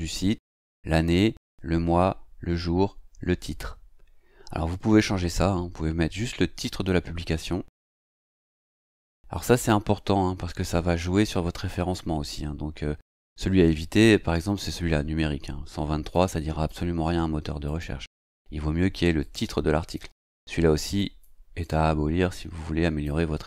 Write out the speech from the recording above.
du site, l'année, le mois, le jour, le titre. Alors vous pouvez changer ça, vous pouvez mettre juste le titre de la publication. Alors ça c'est important parce que ça va jouer sur votre référencement aussi. Donc celui à éviter, par exemple, c'est celui-là, numérique. 123, ça dira absolument rien à un moteur de recherche. Il vaut mieux qu'il y ait le titre de l'article. Celui-là aussi est à abolir si vous voulez améliorer votre